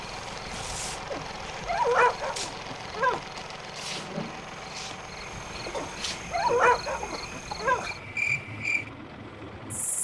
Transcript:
(no speech)